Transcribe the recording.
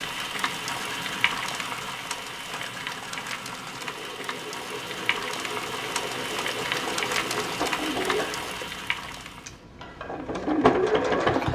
(no speech)